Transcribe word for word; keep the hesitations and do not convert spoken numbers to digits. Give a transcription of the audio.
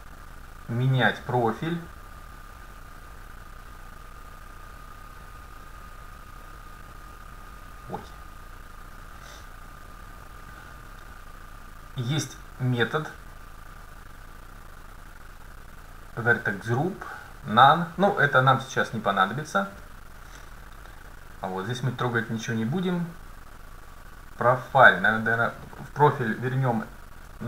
менять профиль. Ой. Есть метод vertex group, none. Ну, это нам сейчас не понадобится. А вот здесь мы трогать ничего не будем. Профиль, наверное, в профиль вернем